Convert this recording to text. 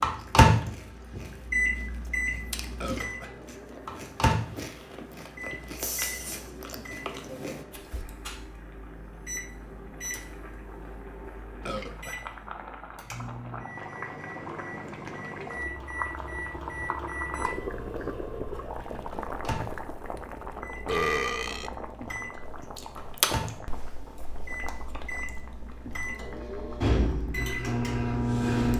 (no speech)